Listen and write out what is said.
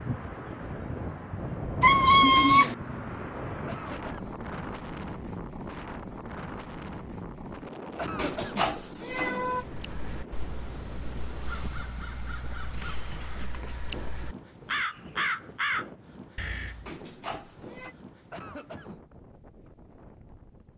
(no speech)